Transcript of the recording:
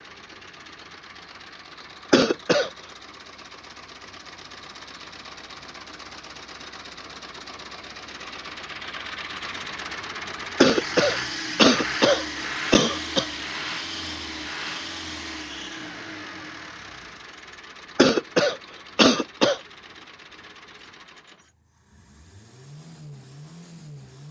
(no speech)